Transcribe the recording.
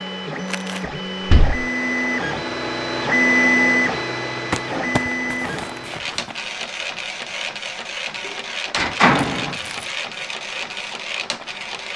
(no speech)